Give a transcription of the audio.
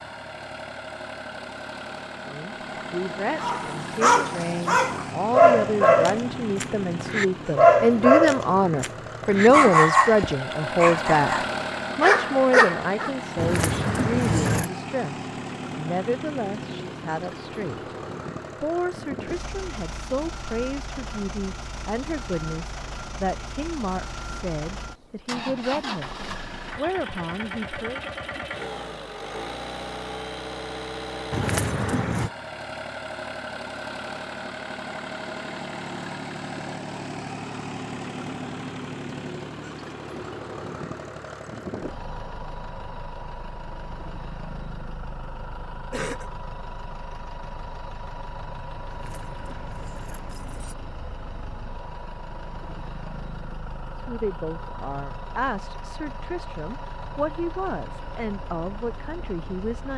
Breathe rest and hear the rain. All the others run to meet them and salute them, and do them honor, for no one is grudging or holds back. Much more than I can say is she grieving in distress. Nevertheless, she sat up straight. For Sir Tristram had so praised her beauty and her goodness that King Mark said that he would wed her. Whereupon he prayed. Who they both are, asked Sir Tristram what he was, and of what country he was knight.